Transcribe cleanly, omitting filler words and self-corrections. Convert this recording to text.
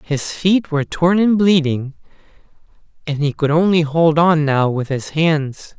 His feet were torn and bleeding, and he could only hold on now with his hands.